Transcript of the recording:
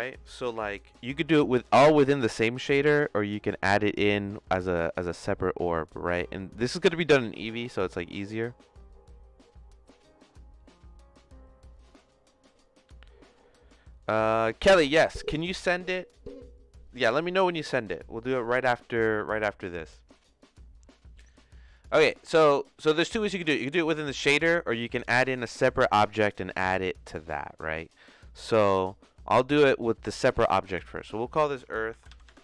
right? So like you could do it within the same shader, or you can add it in as a separate orb, right? And this is going to be done in Eevee, so it's like easier. Kelly, yes, can you send it? Yeah, let me know when you send it. We'll do it right after this. Okay, so there's two ways you can do it. You can do it within the shader, or you can add in a separate object and add it to that, right? So I'll do it with the separate object first. So we'll call this Earth.